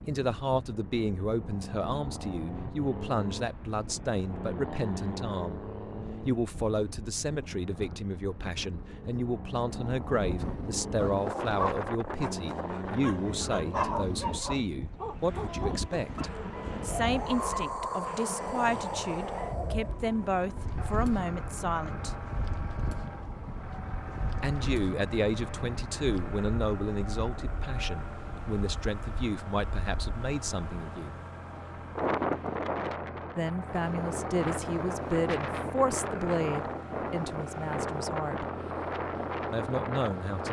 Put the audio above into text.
Into the heart of the being who opens her arms to you, you will plunge that blood-stained but repentant arm. You will follow to the cemetery the victim of your passion, and you will plant on her grave the sterile flower of your pity. You will say to those who see you, what would you expect? The same instinct of disquietude kept them both for a moment silent. And you, at the age of 22, win a noble and exalted passion, when the strength of youth might perhaps have made something of you. Then Famulus did as he was bid and forced the blade into his master's heart. I have not known how to